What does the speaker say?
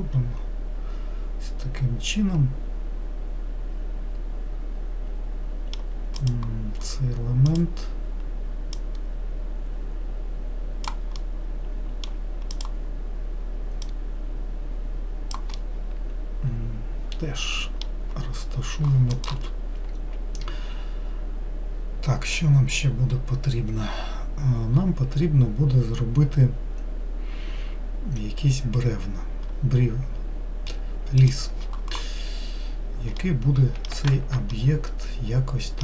С таким чином цей елемент теж розташуємо тут. Так, що нам ще буде потрібно? Нам потрібно буде зробити якісь бревна, ліс, який буде цей об'єкт якось